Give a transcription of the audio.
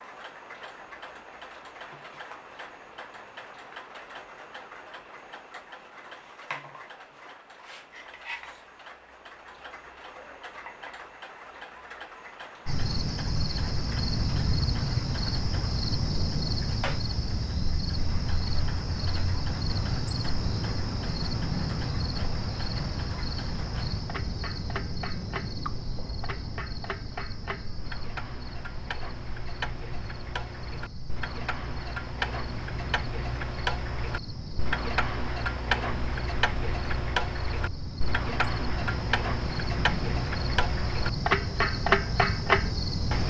(no speech)